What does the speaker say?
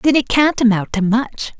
then it can't amount to much.